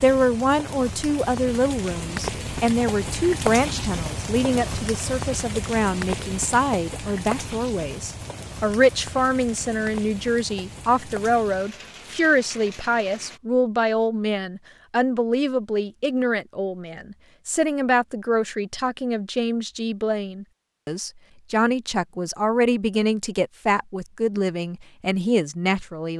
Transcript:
There were 1 or 2 other little rooms, and there were 2 branch tunnels leading up to the surface of the ground, making side or back doorways. A rich farming center in New Jersey, off the railroad, furiously pious, ruled by old men, unbelievably ignorant old men, sitting about the grocery talking of James G. Blaine. Johnny Chuck was already beginning to get fat with good living, and he is naturally